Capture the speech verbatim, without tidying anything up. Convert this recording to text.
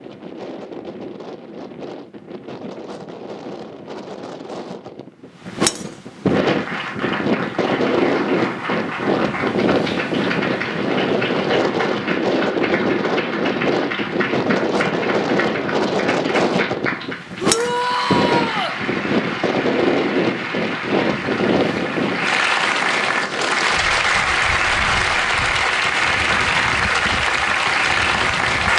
(no speech)